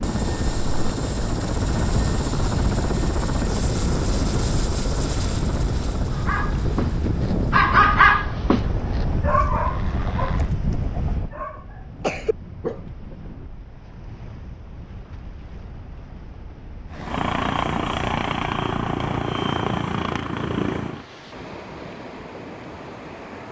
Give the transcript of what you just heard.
(no speech)